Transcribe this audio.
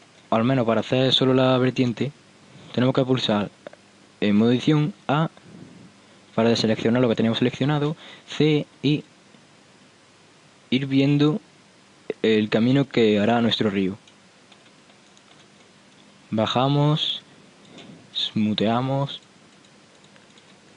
al menos para hacer solo la vertiente, tenemos que pulsar en modo edición A para deseleccionar lo que teníamos seleccionado, C y ir viendo el camino que hará nuestro río. Bajamos, smuteamos